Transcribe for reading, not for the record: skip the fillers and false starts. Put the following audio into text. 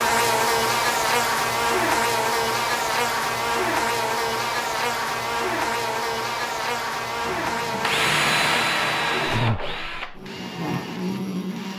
(no speech)